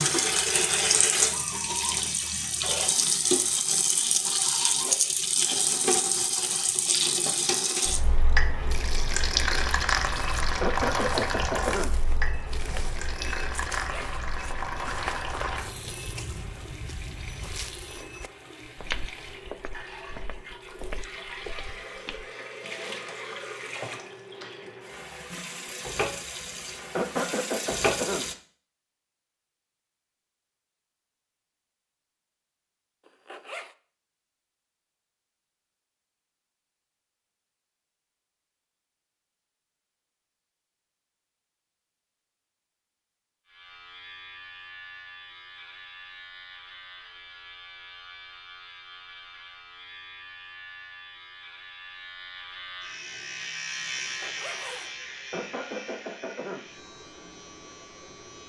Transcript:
(no speech)